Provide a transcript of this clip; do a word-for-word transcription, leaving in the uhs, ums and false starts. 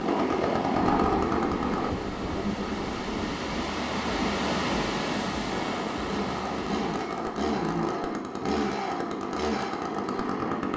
(no speech)